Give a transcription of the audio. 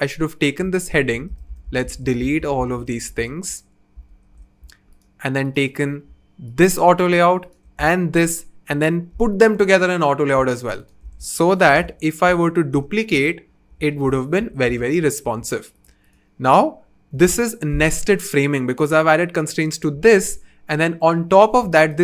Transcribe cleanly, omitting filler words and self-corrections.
I should have taken this heading. Let's delete all of these things. And then taken this auto layout and this, and then put them together in auto layout as well. So that if I were to duplicate, it would have been very, very responsive. Now, this is nested framing because I've added constraints to this. And then on top of that,